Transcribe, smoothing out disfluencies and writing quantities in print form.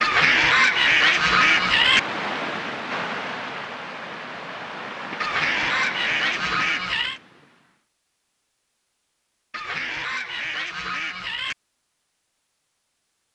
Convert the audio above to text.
(no speech)